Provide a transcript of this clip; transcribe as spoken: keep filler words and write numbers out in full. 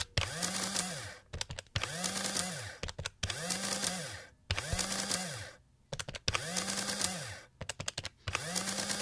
(no speech)